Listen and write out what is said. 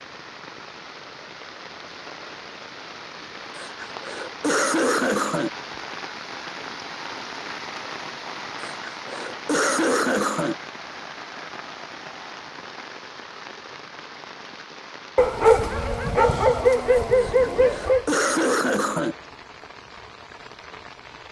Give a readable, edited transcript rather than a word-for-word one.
(no speech)